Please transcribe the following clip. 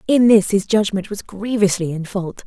In this his judgment was grievously in fault,